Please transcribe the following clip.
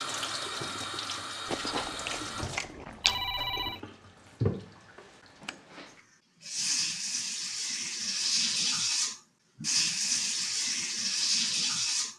(no speech)